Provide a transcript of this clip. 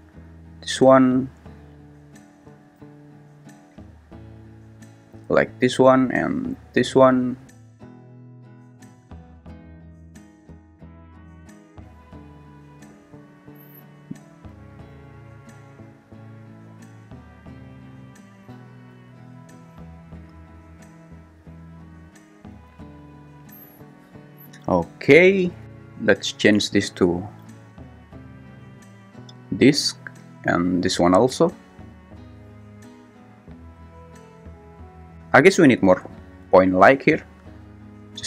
this one, like this one and this one. Okay, let's change this to disk and this one also. I guess we need more point light here.